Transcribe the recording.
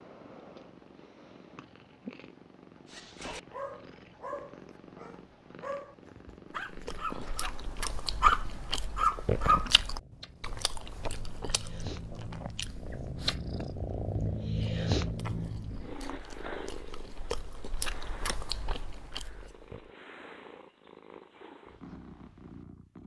(no speech)